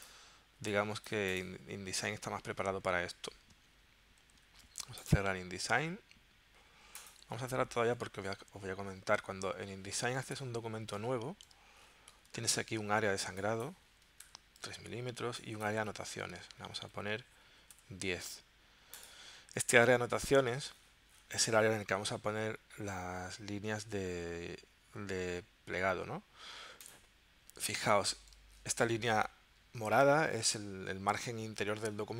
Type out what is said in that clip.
digamos que InDesign está más preparado para esto. Vamos a cerrar InDesign. Vamos a cerrar todavía porque os voy a comentar. Cuando en InDesign haces un documento nuevo, tienes aquí un área de sangrado, 3 milímetros, y un área de anotaciones. Vamos a poner 10. Este área de anotaciones es el área en el que vamos a poner las líneas de plegado, ¿no? Fijaos, esta línea morada es el margen interior del documento.